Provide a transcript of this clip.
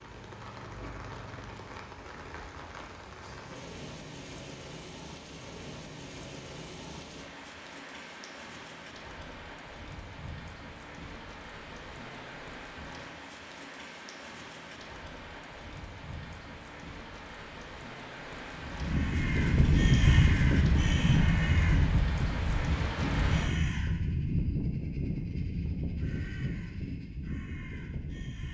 (no speech)